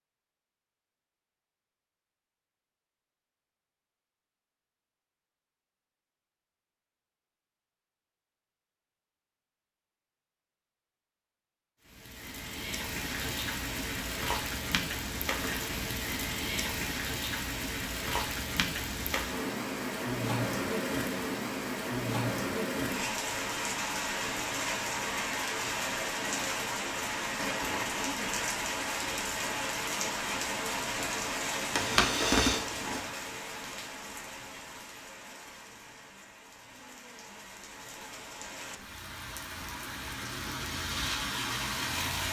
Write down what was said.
(no speech)